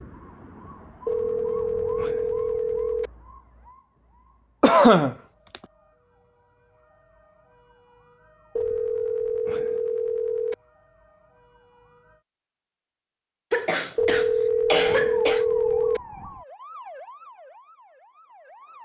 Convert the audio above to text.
(no speech)